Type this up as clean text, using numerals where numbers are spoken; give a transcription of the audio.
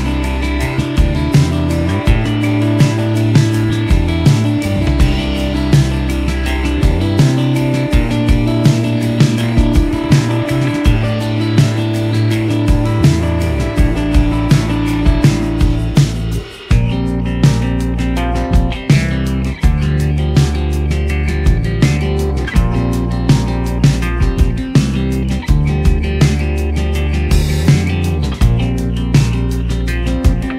(no speech)